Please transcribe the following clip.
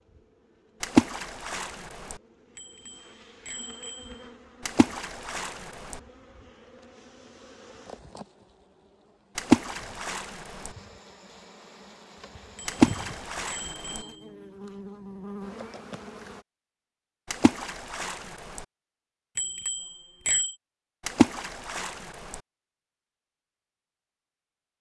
(no speech)